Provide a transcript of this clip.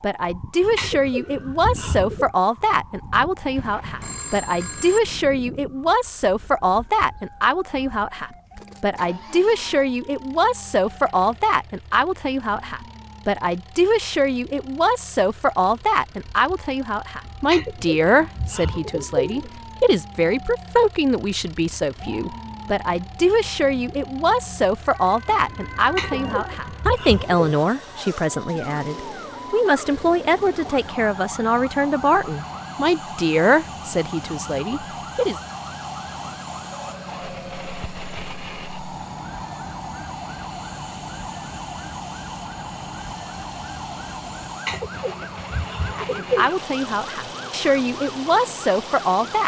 But I do assure you it was so for all that, and I will tell you how it happened. But I do assure you it was so for all that, and I will tell you how it happened. But I do assure you it was so for all that, and I will tell you how it happened. But I do assure you it was so for all that, and I will tell you how it happened. My dear, said he to his lady, it is very provoking that we should be so few. But I do assure you it was so for all that, and I will tell you how it happened. I think, Eleanor, she presently added, we must employ Edward to take care of us in our return to Barton. My dear, said he to his lady, it is... I will tell you how it happened. Assure you it was so for all that.